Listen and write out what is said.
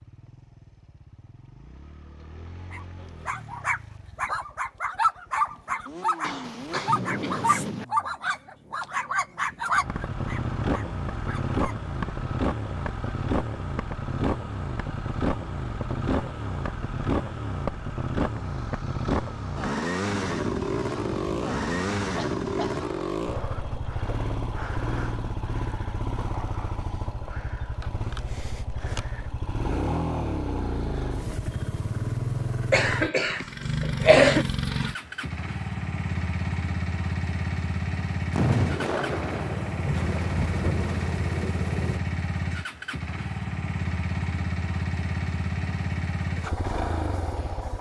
(no speech)